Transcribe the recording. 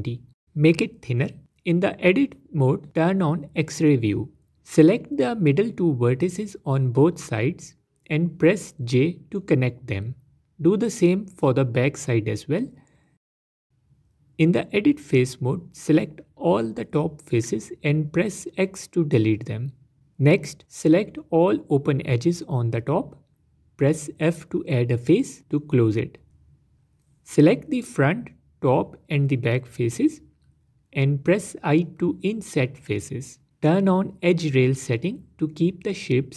Make it thinner. In the edit mode, turn on X-ray view. Select the middle two vertices on both sides and press J to connect them. Do the same for the back side as well. In the edit face mode, select all the top faces and press X to delete them. Next, select all open edges on the top. Press F to add a face to close it. Select the front, top and the back faces and press I to inset faces. Turn on edge rail setting to keep the shapes